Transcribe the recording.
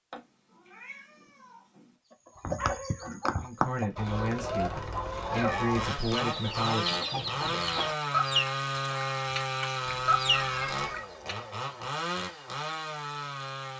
Incarnate in the landscape, Amy creates a poetic mythology.